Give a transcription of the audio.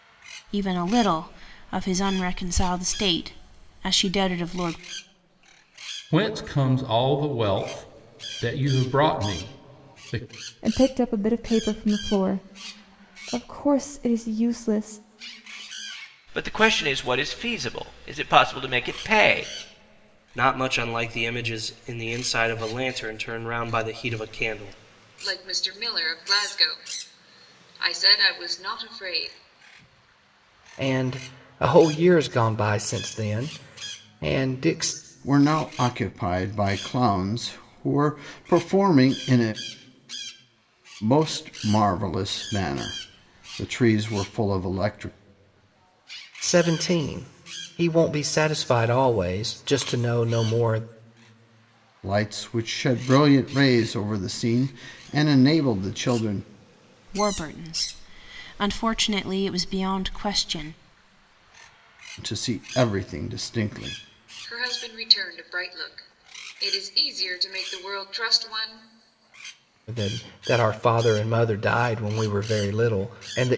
even a little, of his unreconciled state, as she doted of Lord. Whence comes all the wealth that you have brought me? And picked up a bit of paper from the floor. Of course it is useless. But the question is, what is feasible? Is it possible to make it pay? Not much unlike the images in the inside of a lantern turned round by the heat of a candle. Like Mr. Miller of Glasgow. I said I was not afraid. And a whole year's gone by since then, and Dick's... We're now occupied by clowns who are performing in a most marvelous manner. The trees were full of electric. 17. He won't be satisfied always, just to know no more. Lights which shed brilliant rays over the scene and enabled the children. Warburton's. Unfortunately, it was beyond question. To see everything distinctly. Her husband returned a bright look. It is easier to make the world trust one. That our father and mother died when we were very little, and that